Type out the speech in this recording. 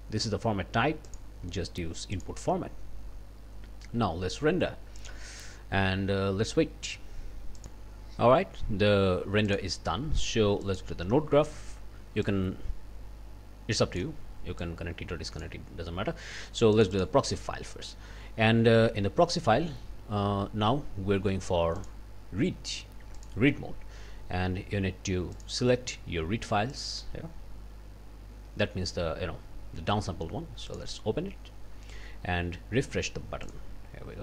This is the format type. Just use input format. Now let's render, and let's wait. Alright, the render is done. So let's go to the node graph. You can, it's up to you, you can connect it or disconnect it, doesn't matter. So let's do the proxy file first, and in the proxy file now we're going for read mode, and you need to select your read files here. That means the the downsampled one. So let's open it and refresh the button. Here we go.